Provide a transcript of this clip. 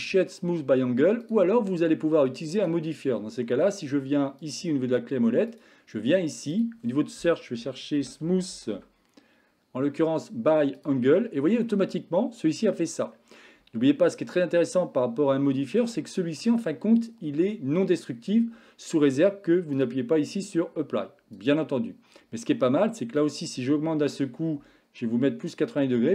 Shed Smooth by Angle, ou alors vous allez pouvoir utiliser un modifieur. Dans ces cas-là, si je viens ici au niveau de la clé molette, je viens ici, au niveau de Search, je vais chercher Smooth, en l'occurrence by Angle, et vous voyez automatiquement, celui-ci a fait ça. N'oubliez pas, ce qui est très intéressant par rapport à un modifieur, c'est que celui-ci, en fin de compte, il est non destructif, sous réserve que vous n'appuyez pas ici sur Apply, bien entendu. Mais ce qui est pas mal, c'est que là aussi, si j'augmente d'un seul coup, je vais vous mettre plus 90 degrés,